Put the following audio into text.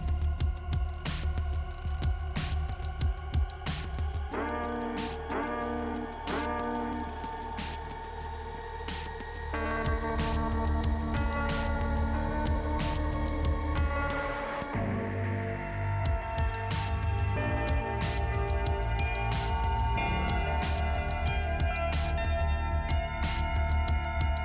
(no speech)